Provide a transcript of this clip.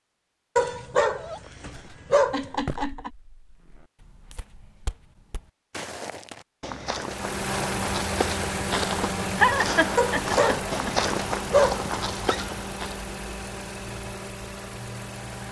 (no speech)